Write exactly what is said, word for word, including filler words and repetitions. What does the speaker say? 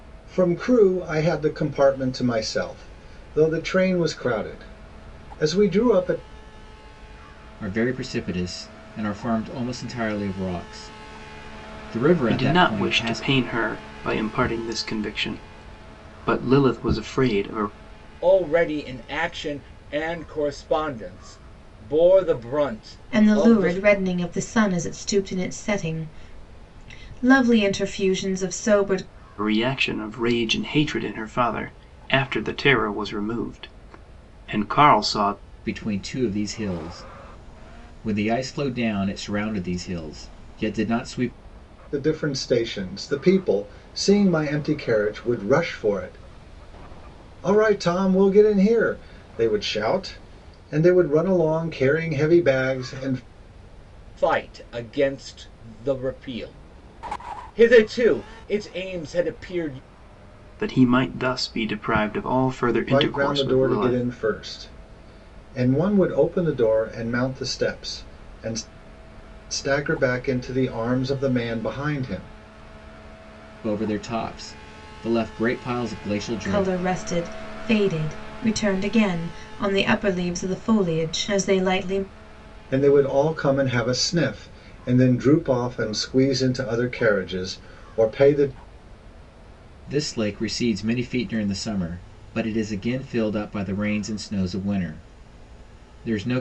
From crew I had the compartment to myself, though the train was crowded. As we drew up at are very precipitous and are formed almost entirely of rocks. The river at I did not wish to pain her by imparting this conviction, but Lilith was afraid of her. Already in action and correspondence, bore the brunt. And the lurid the... reddening of the sun as it stooped in its setting. Lovely interfusions of sobered... A reaction of rage and hatred in her father, after the terror was removed. And Carl saw... between two of these hills. When the ice flowed down, it surrounded these hills, yet did not sweep... The different stations, the people, seeing my empty carriage, would rush for it. "All right, Tom, we'll get in here," they would shout, and they would run along carrying heavy bags and fight against the repeal. Hitherto, its aims had appeared that he might thus be deprived of all further intercourse with Lilith. Right round the door to get in first. And one would open the door and mount the steps, and stagger back into the arms of the man behind him. Over their tops, they left great piles of glacial drift. Color rested, faded, returned again, on the upper leaves of the foliage, as they lightly... And they would all come and have a sniff, and then droop off and squeeze into other carriages, or pay the... This lake recedes many feet during the summer, but it is again filled up by the rains and snows of winter. There is no